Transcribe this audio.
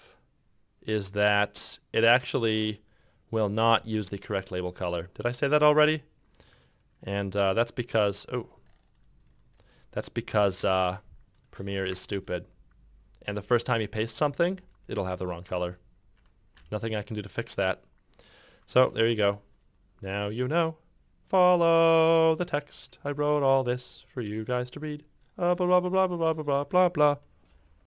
is that it actually will not use the correct label color. Did I say that already? And that's because Premiere is stupid. And the first time you paste something, it'll have the wrong color. Nothing I can do to fix that. So there you go. Now you know. Follow the text. I wrote all this for you guys to read. Blah blah blah blah blah blah blah blah blah.